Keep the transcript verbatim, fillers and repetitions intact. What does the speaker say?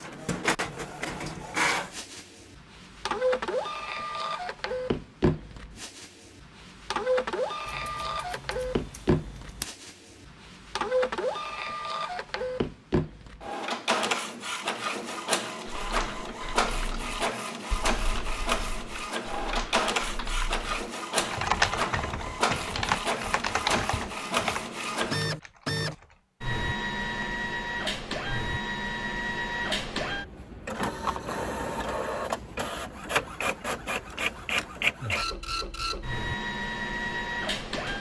(no speech)